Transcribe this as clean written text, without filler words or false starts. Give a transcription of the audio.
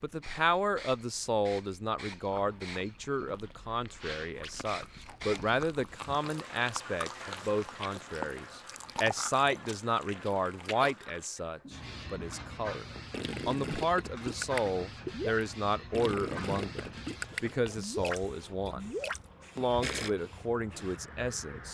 But the power of the soul does not regard the nature of the contrary as such, but rather the common aspect of both contraries. As sight does not regard white as such, but as color. On the part of the soul, there is not order among them, because the soul is one, belongs to it according to its essence,